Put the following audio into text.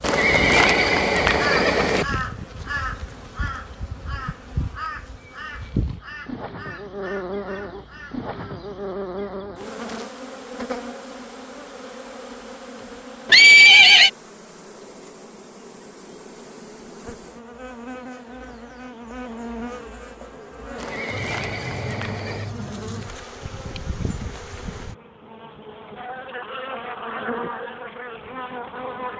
(no speech)